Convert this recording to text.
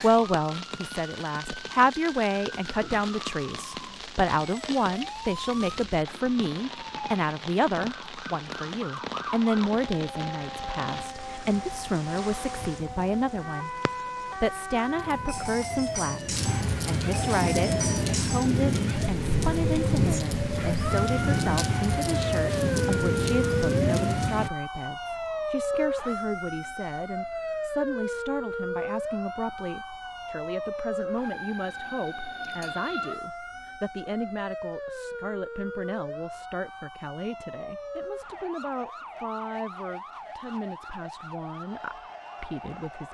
"Well, well," he said at last, "have your way and cut down the trees. But out of one they shall make a bed for me, and out of the other, one for you." And then more days and nights passed, and this rumor was succeeded by another one, that Stana had procured some flax, and had dried it, and combed it, and spun it into linen, and sewed it herself into the shirt of which she had spoken over the strawberry beds. She scarcely heard what he said, and suddenly startled him by asking abruptly, "Surely at the present moment you must hope, as I do, that the enigmatical Scarlet Pimpernel will start for Calais today." "It must have been about 5 or 10 minutes past 1, repeated with his